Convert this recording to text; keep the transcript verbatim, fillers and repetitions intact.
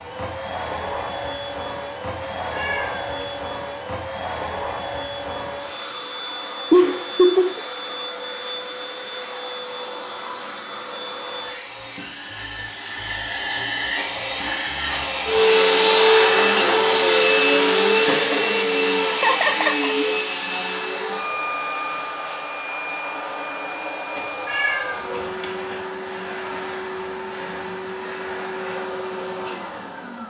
(no speech)